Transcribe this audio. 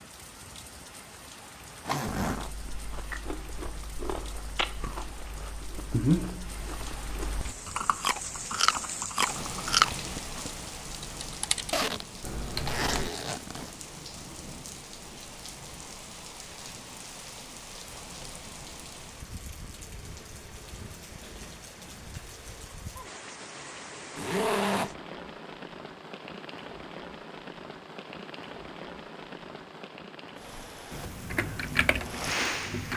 (no speech)